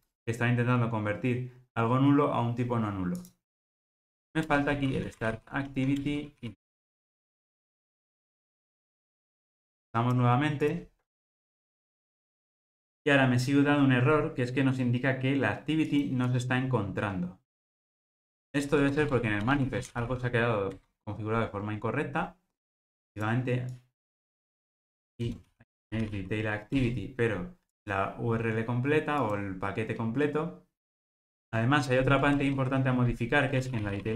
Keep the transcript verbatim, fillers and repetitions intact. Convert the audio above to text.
que está intentando convertir algo nulo a un tipo no nulo. Me falta aquí el start activity. Vamos nuevamente. Y ahora me sigue dando un error, que es que nos indica que la activity no se está encontrando. Esto debe ser porque en el manifest algo se ha quedado configurado de forma incorrecta. Efectivamente, aquí hay detail activity, pero la U R L completa o el paquete completo. Además, hay otra parte importante a modificar, que es que en la detail